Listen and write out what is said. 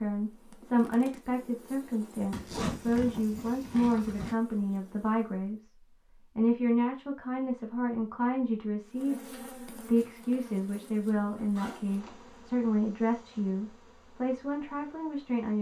turn, some unexpected circumstance throws you once more into the company of the Bygraves, and if your natural kindness of heart inclines you to receive the excuses which they will, in that case, certainly address to you, place one trifling restraint on